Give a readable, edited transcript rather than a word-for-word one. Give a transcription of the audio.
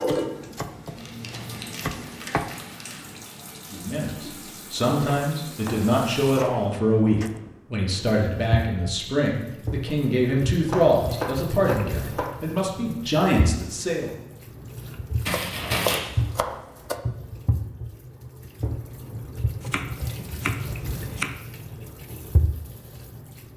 Minutes. Sometimes it did not show at all for a week. When he started back in the spring, the king gave him 2 thralls as a parting gift. It must be giants that sail.